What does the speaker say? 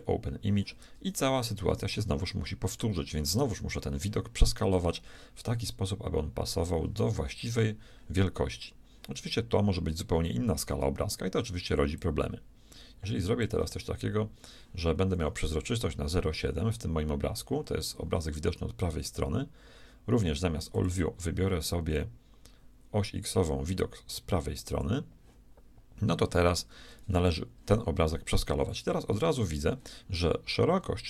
OpenImage i cała sytuacja się znowuż musi powtórzyć, więc znowuż muszę ten widok przeskalować w taki sposób, aby on pasował do właściwej wielkości. Oczywiście to może być zupełnie inna skala obrazka i to oczywiście rodzi problemy. Jeżeli zrobię teraz coś takiego, że będę miał przezroczystość na 0,7 w tym moim obrazku, to jest obrazek widoczny od prawej strony, również zamiast All View wybiorę sobie oś X-ową widok z prawej strony, no to teraz należy ten obrazek przeskalować. Teraz od razu widzę, że szerokość